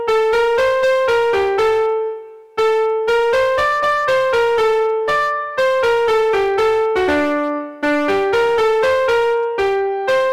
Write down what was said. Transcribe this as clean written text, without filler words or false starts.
(no speech)